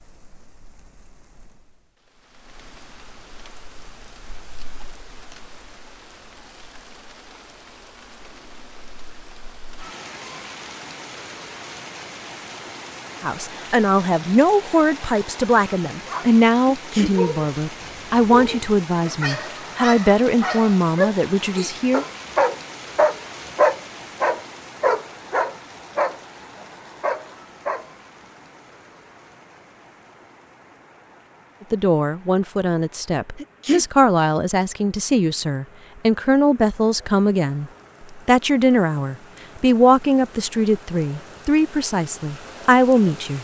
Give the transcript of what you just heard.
house, and I'll have no horrid pipes to blacken them. And now, continued Barbara, I want you to advise me. Had I better inform Mama that Richard is here? At the door, 1 foot on its step. Miss Carlyle is asking to see you, sir, and Colonel Bethel's come again. That's your dinner hour. Be walking up the street at 3 precisely. I will meet you.